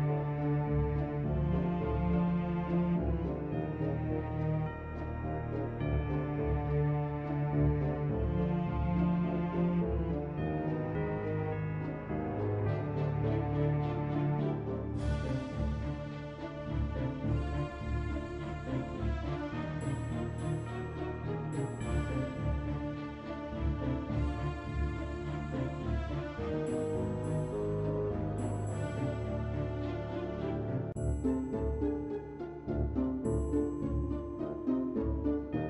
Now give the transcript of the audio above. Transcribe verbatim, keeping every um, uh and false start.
(no speech)